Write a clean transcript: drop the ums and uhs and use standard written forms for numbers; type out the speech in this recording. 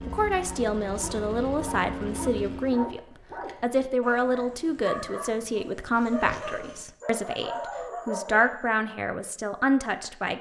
The Cordyce steel mills stood a little aside from the city of Greenfield, as if they were a little too good to associate with common factories. Of 8, whose dark brown hair was still untouched by